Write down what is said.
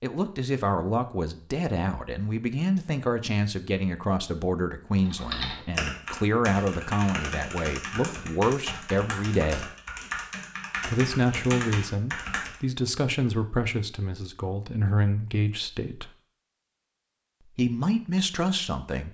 It looked as if our luck was dead out, and we began to think our chance of getting across the border to Queensland and clear out of the colony that way looked worse every day. For this natural reason, these discussions were precious to Mrs. Gould in her engaged state. He might mistrust something,